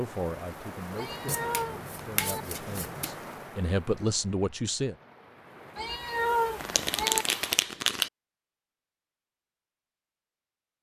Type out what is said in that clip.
So far, I've taken no steps to carry out your plans and have but listened to what you said.